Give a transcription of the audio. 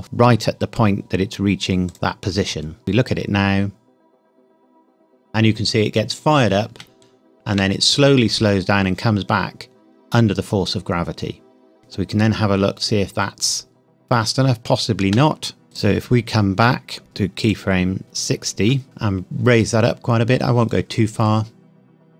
right at the point that it's reaching that position. We look at it now and you can see it gets fired up and then it slowly slows down and comes back under the force of gravity. So we can then have a look to see if that's fast enough, possibly not. So if we come back to keyframe 60 and raise that up quite a bit, I won't go too far.